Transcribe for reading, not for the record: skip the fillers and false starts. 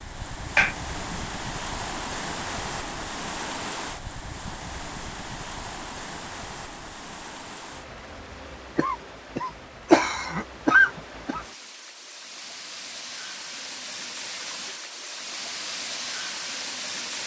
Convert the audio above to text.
(no speech)